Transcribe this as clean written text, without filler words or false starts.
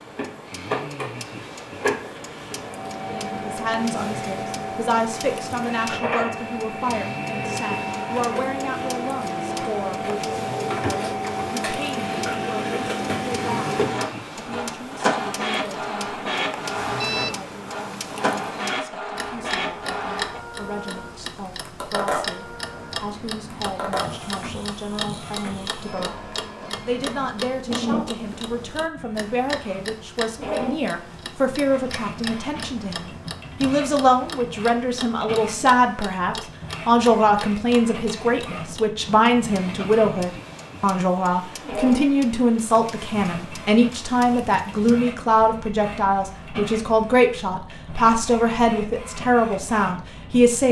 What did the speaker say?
His hands on his hips, his eyes fixed on the National Guardsmen who were firing and said, "You are wearing out your lungs, poor wizard. You came here for a reason to die." The entrance to the regiment of Velocity, at whose head marched Marshal General Henry de Bourgh. They did not dare to shout to him to return from the barricade, which was quite near, for fear of attracting attention to him. He lives alone, which renders him a little sad, perhaps. Enjolras complains of his greatness, which binds him to widowhood. Enjolras continued to insult the cannon, and each time that that gloomy cloud of projectiles, which is called grape shot, passed overhead with its terrible sound, he essayed